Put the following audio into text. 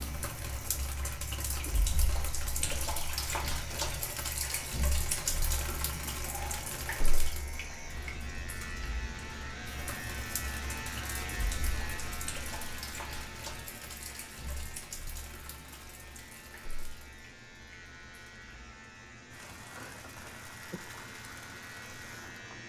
(no speech)